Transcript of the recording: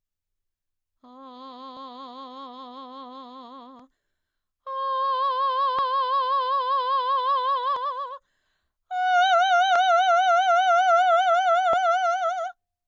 (no speech)